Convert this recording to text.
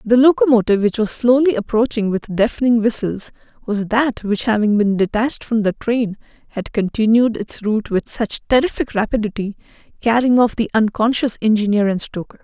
The locomotive, which was slowly approaching with deafening whistles, was that which, having been detached from the train, had continued its route with such terrific rapidity, carrying off the unconscious engineer and stoker.